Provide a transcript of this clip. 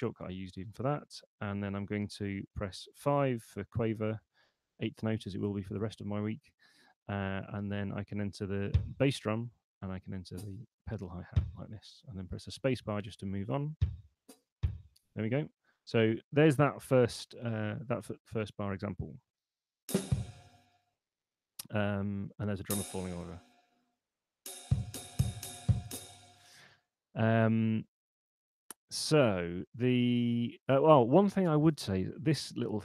shortcut I used even for that. And then I'm going to press 5 for quaver, 8th note as it will be for the rest of my week. And then I can enter the bass drum and I can enter the pedal hi-hat like this. And then press the space bar just to move on. There we go. So there's that first bar example. And there's a drummer falling over. So the one thing I would say, this little